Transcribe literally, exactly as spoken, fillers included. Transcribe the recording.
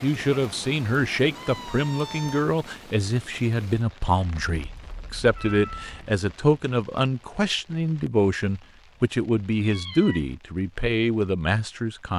You should have seen her shake the prim-looking girl as if she had been a palm tree, accepted it as a token of unquestioning devotion, which it would be his duty to repay with a master's kindness.